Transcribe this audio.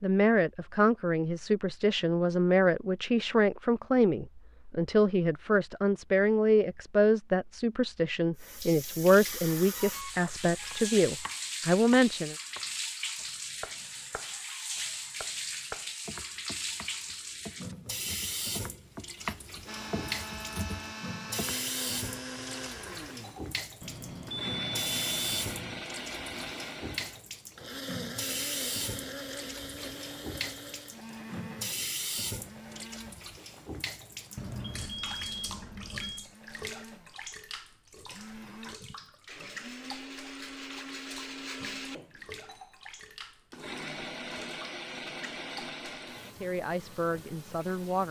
The merit of conquering his superstition was a merit which he shrank from claiming, until he had first unsparingly exposed that superstition in its worst and weakest aspects to view. I will mention it. Iceberg in southern water.